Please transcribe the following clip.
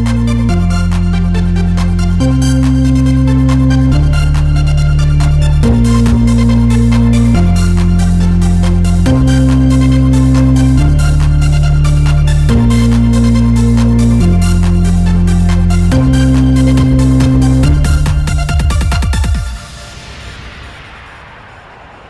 (no speech)